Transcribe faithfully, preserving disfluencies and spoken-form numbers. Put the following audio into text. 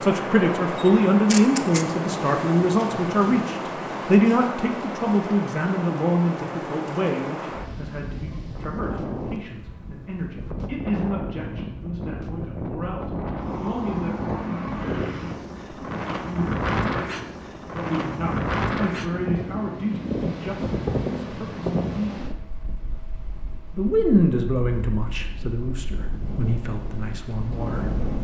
Such critics are fully under the influence of the startling results which are reached. They do not take the trouble to examine the long and difficult way which has had to be traversed with patience and energy. It is an objection from the standpoint of morality, belonging therefore to but we do not, on the contrary, it is our duty to do justice to this purpose indeed. The wind is blowing too much, said the rooster, when he felt the nice warm water.